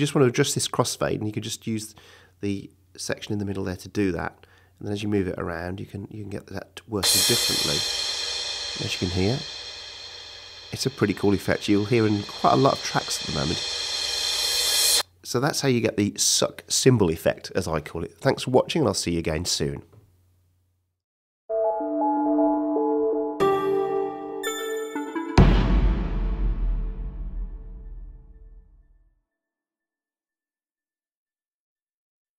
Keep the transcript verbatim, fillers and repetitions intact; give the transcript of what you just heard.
You just want to adjust this crossfade, and you can just use the section in the middle there to do that. And then as you move it around, you can you can get that working differently. As you can hear, it's a pretty cool effect. You'll hear in quite a lot of tracks at the moment. So that's how you get the suck cymbal effect, as I call it. Thanks for watching, and I'll see you again soon.